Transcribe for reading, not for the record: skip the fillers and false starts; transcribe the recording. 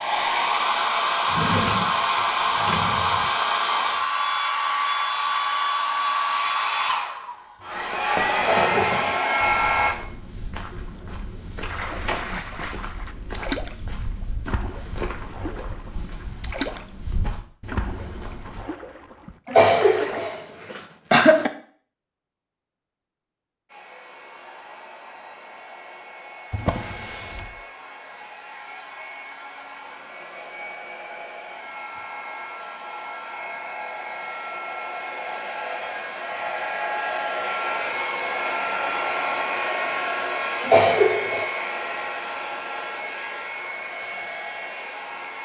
(no speech)